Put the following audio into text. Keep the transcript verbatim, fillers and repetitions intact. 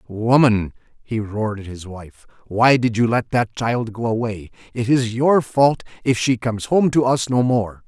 "Woman," he roared at his wife, "why did you let that child go away? It is your fault if she comes home to us no more."